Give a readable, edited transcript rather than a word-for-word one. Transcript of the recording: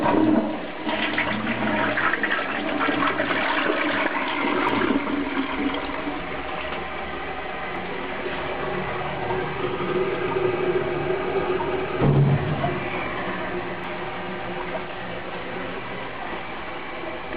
(no speech)